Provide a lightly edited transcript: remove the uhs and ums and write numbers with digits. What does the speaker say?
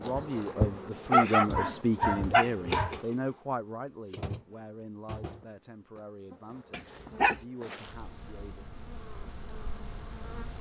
rob you of the freedom of speaking and hearing, they know quite rightly wherein lies their temporary advantage, as you will perhaps be able